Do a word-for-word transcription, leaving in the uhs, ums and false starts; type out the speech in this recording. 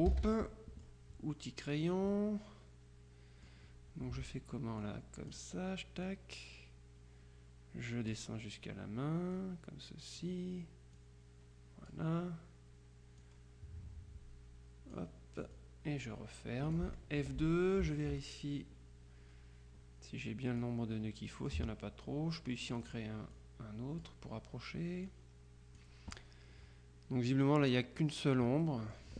Groupe, outils crayon. Donc je fais comment là? Comme ça, je tac. Je descends jusqu'à la main, comme ceci. Voilà. Hop. Et je referme. F deux, je vérifie si j'ai bien le nombre de nœuds qu'il faut, s'il n'y en a pas trop. Je peux ici en créer un, un autre pour approcher. Donc visiblement là il n'y a qu'une seule ombre.